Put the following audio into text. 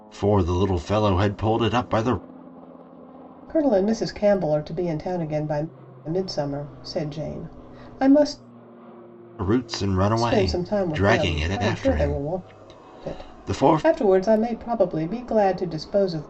for the little fellow had pulled it up by the... "Colonel and Mrs. Campbell are to be in town again by midsummer," said Jane. "I must roots and run away, spend some time with dragging them. It after him. They will want it. Afterwards I may probably be glad to dispose of